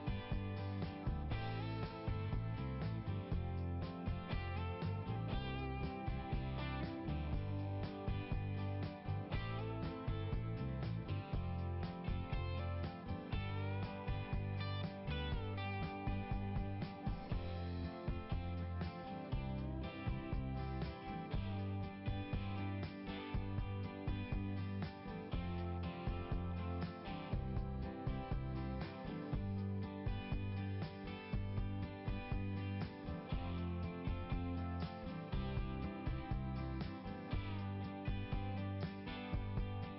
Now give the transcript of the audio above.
(no speech)